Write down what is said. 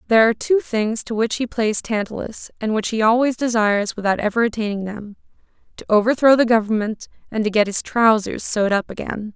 There are 2 things to which he plays Tantalus, and which he always desires without ever attaining them: to overthrow the government, and to get his trousers sewed up again.